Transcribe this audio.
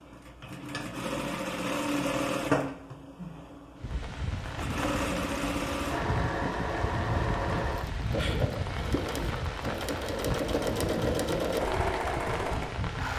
(no speech)